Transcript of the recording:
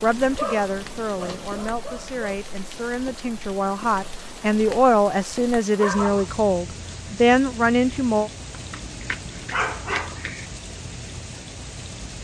Rub them together thoroughly, or melt the cerate and stir in the tincture while hot, and the oil as soon as it is nearly cold. Then run into mold.